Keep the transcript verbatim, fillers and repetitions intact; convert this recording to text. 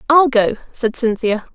"I'll go," said Cynthia.